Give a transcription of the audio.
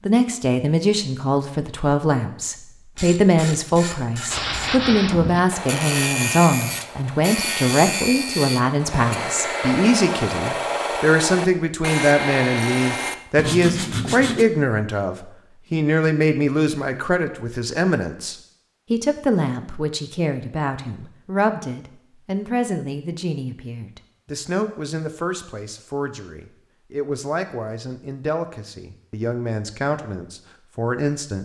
The next day the magician called for the 12 lamps, paid the man his full price, put them into a basket hanging on his arm, and went directly to Aladdin's palace. Be easy, Kitty. There is something between that man and me that he is quite ignorant of. He nearly made me lose my credit with His Eminence. He took the lamp which he carried about him, rubbed it, and presently the genie appeared. This note was in the first place a forgery. It was likewise an indelicacy. The young man's countenance, for an instant,